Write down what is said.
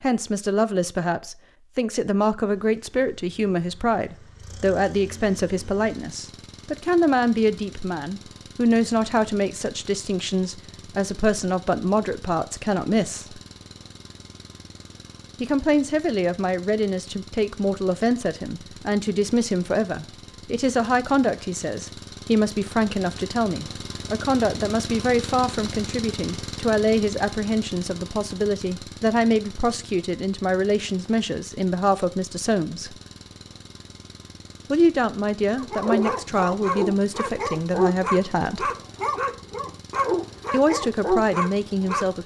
Hence Mr. Lovelace, perhaps, thinks it the mark of a great spirit to humour his pride, though at the expense of his politeness. But can the man be a deep man, who knows not how to make such distinctions as a person of but moderate parts cannot miss? He complains heavily of my readiness to take mortal offence at him, and to dismiss him for ever. It is a high conduct, he says. He must be frank enough to tell me. A conduct that must be very far from contributing to allay his apprehensions of the possibility that I may be prosecuted into my relations' measures in behalf of Mr. Solmes. Will you doubt, my dear, that my next trial will be the most affecting that I have yet had? He always took a pride in making himself